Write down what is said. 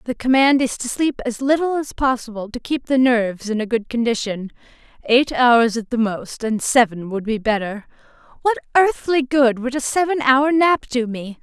The command is to sleep as little as possible to keep the nerves in a good condition. 8 hours at the most, and 7 would be better. What earthly good would a 7-hour nap do me?